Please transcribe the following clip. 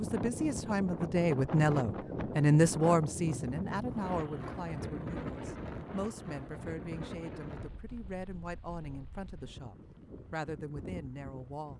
was the busiest time of the day with Nello, and in this warm season and at an hour when clients were numerous, most men preferred being shaved under the pretty red and white awning in front of the shop, rather than within narrow walls.